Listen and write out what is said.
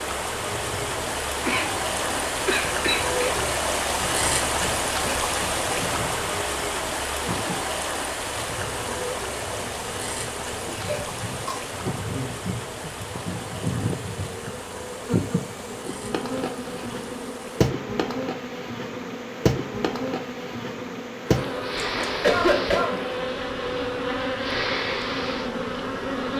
(no speech)